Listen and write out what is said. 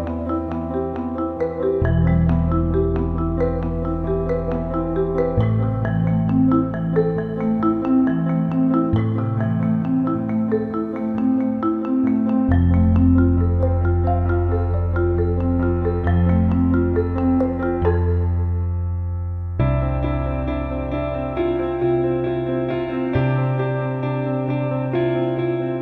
(no speech)